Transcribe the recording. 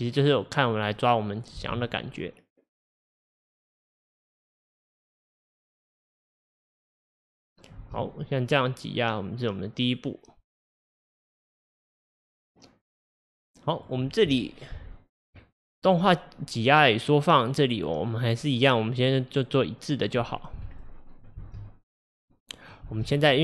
其实就是有看我们来抓我们想要的感觉。好，像这样挤压，这是我们的第一步。好，我们这里动画挤压与缩放，这里我们还是一样，我们现在就做一致的就好。我们现在因